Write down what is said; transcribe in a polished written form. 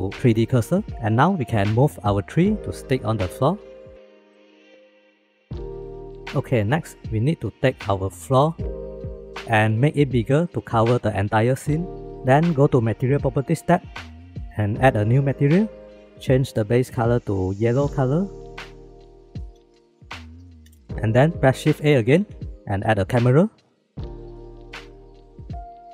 3D cursor, and now we can move our tree to stick on the floor. Okay, next we need to take our floor and make it bigger to cover the entire scene. Then go to Material Properties tab and add a new material. Change the base color to yellow color. And then press Shift A again and add a camera.